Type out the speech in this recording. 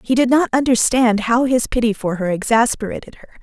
He did not understand how his pity for her exasperated her.